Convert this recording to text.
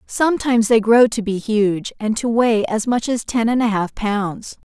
Sometimes they grow to be huge and to weigh as much as 10.5 pounds.